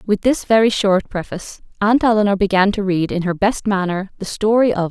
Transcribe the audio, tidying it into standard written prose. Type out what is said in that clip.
With this very short preface, Aunt Eleanor began to read in her best manner the story of